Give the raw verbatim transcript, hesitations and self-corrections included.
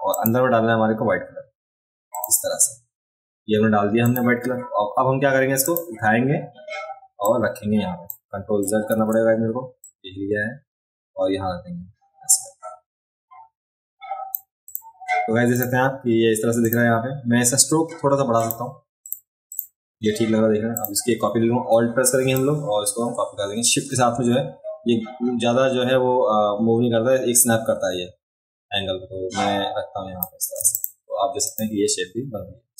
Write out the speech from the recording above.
और अंदर में डालना है हमारे को व्हाइट कलर, इस तरह से। ये हमने डाल दिया हमने व्हाइट कलर। और अब हम क्या करेंगे, इसको उठाएंगे और रखेंगे यहाँ पे, कंट्रोल जेड करना पड़ेगा मेरे को, लिख लिया है और यहाँ रखेंगे ऐसे। तो गाइस देख सकते हैं आप कि ये इस तरह से दिख रहा है। यहाँ पे मैं इसका स्ट्रोक थोड़ा सा बढ़ा सकता हूँ, ये ठीक लग रहा है देख रहे हैं। अब इसकी कॉपी ले लूँगा, ऑल्ट प्रेस करेंगे हम लोग और इसको हम कॉपी कर देंगे। शिफ्ट के साथ में जो है ये ज़्यादा जो है वो मूव नहीं करता है, एक स्नैप करता है ये एंगल। तो मैं रखता हूँ यहाँ पे इस तरह से। तो आप देख सकते हैं कि ये शेप भी बन गई।